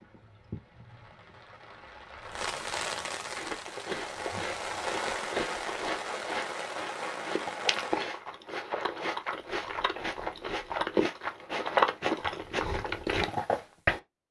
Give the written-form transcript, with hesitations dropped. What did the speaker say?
(no speech)